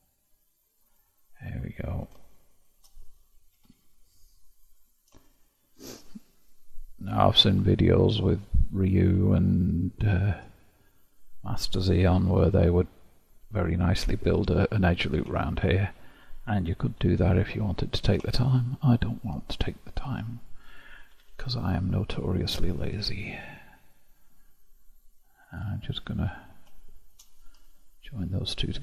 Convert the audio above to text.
There we go. Now I've seen videos with Ryu and Master Zeon where they would very nicely build an edge loop round here, and you could do that if you wanted to take the time. I don't want to take the time because I am notoriously lazy. I'm just gonna join those two together.